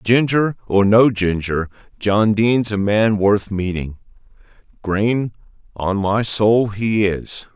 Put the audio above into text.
Ginger or no ginger, John Dean's a man worth meeting. Grain, on my soul he is.